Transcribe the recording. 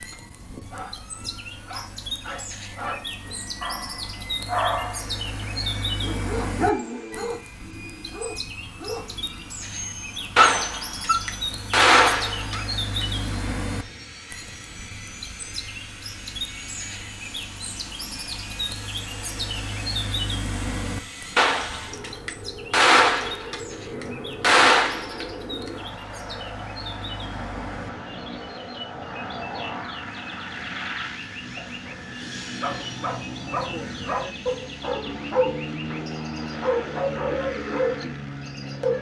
(no speech)